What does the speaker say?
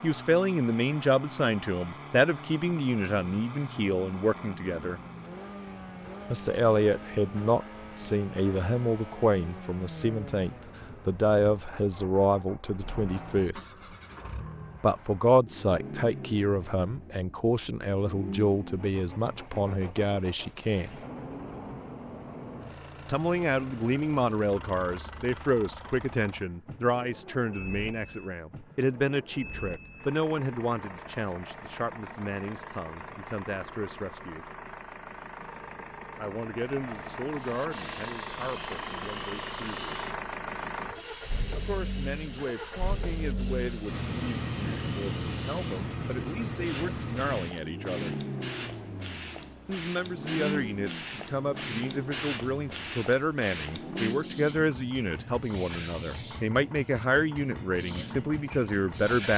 He was failing in the main job assigned to him, that of keeping the unit on an even keel and working together. Mr. Elliot had not seen either him or the Queen from the 17th, the day of his arrival, to the 21st. But for God's sake, take care of him, and caution our little Jewel to be as much upon her guard as she can. Tumbling out of the gleaming monorail cars, they froze to quick attention, their eyes turned to the main exit ramp. It had been a cheap trick, but no one had wanted to challenge the sharp Mrs. Manning's tongue and come to Asterisk's rescue. I want to get into the Solar Guard and handle the power port in one of those cruisers. Of course, Manning's way of talking is a way that would seem to help them, but at least they weren't snarling at each other. Members of the other units could come up to the individual brilliance of Corbett or Manning. They worked together as a unit, helping one another. They might make a higher unit rating simply because they were better